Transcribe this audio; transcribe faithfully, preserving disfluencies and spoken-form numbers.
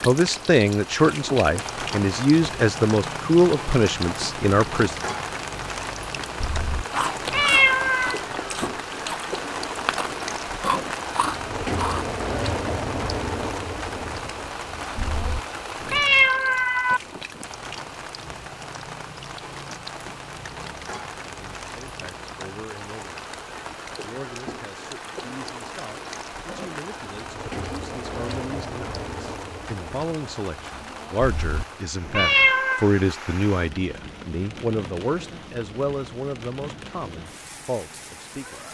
Well, this thing that shortens life and is used as the most cruel of punishments in our prison. In the following selection, larger is emphatic, for it is the new idea, one of the worst as well as one of the most common faults of speakers.